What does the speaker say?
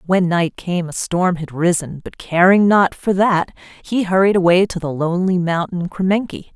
When night came, a storm had risen, but caring not for that, he hurried away to the lonely mountain Kremenki.